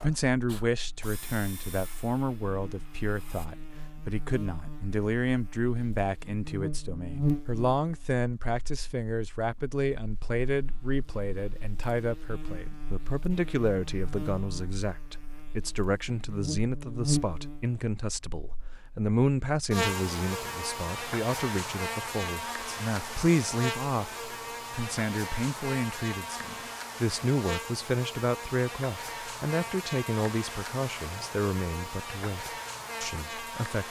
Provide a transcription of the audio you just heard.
Prince Andrew wished to return to that former world of pure thought, but he could not, and delirium drew him back into its domain. Her long, thin, practiced fingers rapidly unplated, replated, and tied up her plate. The perpendicularity of the gun was exact, its direction to the zenith of the spot incontestable, and the moon passing to the zenith of the spot, we ought to reach it at the full. It's enough. Please leave off. Prince Andrew painfully entreated Cindy. This new work was finished about 3 o'clock, and after taking all these precautions, there remained but to wait. Effect